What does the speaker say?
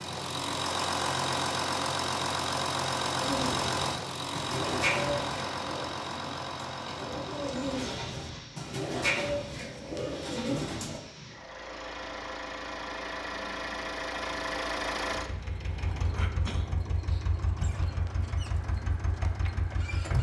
(no speech)